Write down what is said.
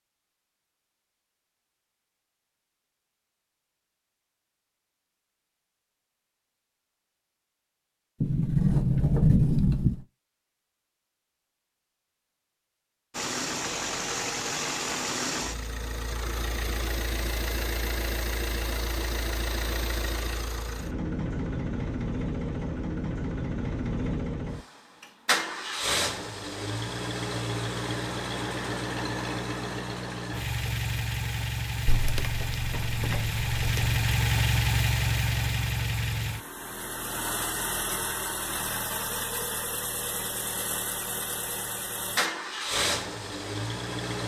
(no speech)